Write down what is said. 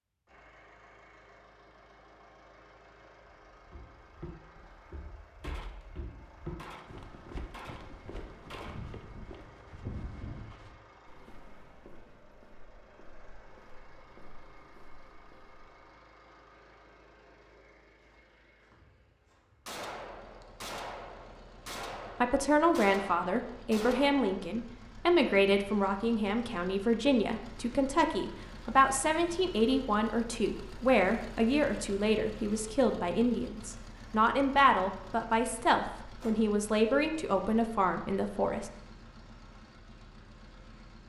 My paternal grandfather, Abraham Lincoln, emigrated from Rockingham County, Virginia, to Kentucky about 1781 or 2, where, a year or 2 later, he was killed by Indians, not in battle, but by stealth, when he was laboring to open a farm in the forest.